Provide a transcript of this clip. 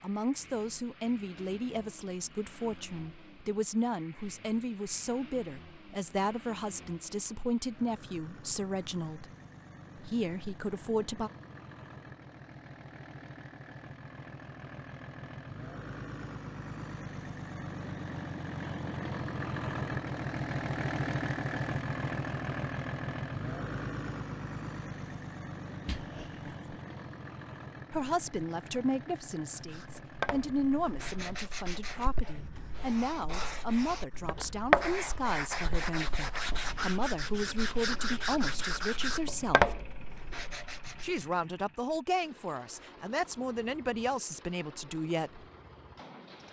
Amongst those who envied Lady Eversleigh's good fortune, there was none whose envy was so bitter as that of her husband's disappointed nephew, Sir Reginald. Here he could afford to buy Her husband left her magnificent estates and an enormous amount of funded property, and now a mother drops down from the skies for her benefit. A mother who is reported to be almost as rich as herself. She's rounded up the whole gang for us, and that's more than anybody else has been able to do yet.